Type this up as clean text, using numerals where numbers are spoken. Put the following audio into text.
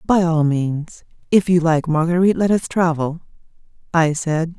By all means, if you like, Marguerite, let us travel, I said.